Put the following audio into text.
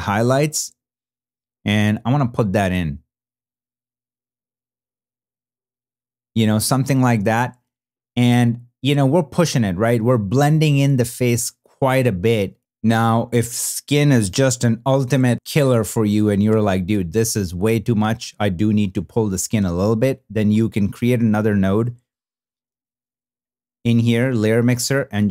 highlights, and I want to put that in. You know, something like that. And, you know, we're pushing it, right? We're blending in the face quite a bit. Now, if skin is just an ultimate killer for you and you're like, dude, this is way too much, I do need to pull the skin a little bit, then you can create another node in here, layer mixer, and